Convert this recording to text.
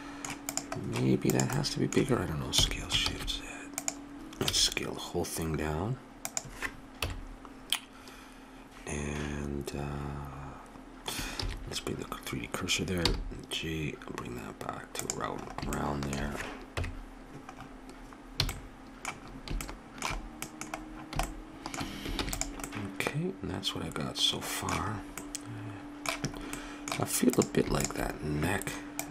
Maybe that has to be bigger. I don't know. Scale shift Z. Let's scale the whole thing down. And let's bring the 3D cursor there. G, bring that back to around there. Okay, and that's what I got so far. I feel a bit like that neck